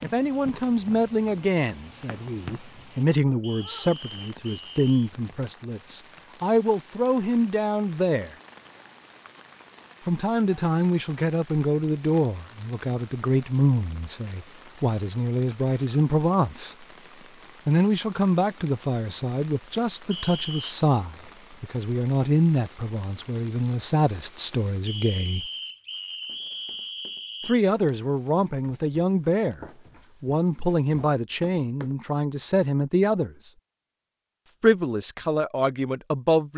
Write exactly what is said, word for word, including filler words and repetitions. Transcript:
If anyone comes meddling again, said he, emitting the words separately through his thin, compressed lips, I will throw him down there. From time to time we shall get up and go to the door, and look out at the great moon, and say, why, it is nearly as bright as in Provence. And then we shall come back to the fireside with just the touch of a sigh, because we are not in that Provence where even the saddest stories are gay. Three others were romping with a young bear, one pulling him by the chain and trying to set him at the others. Frivolous colour argument above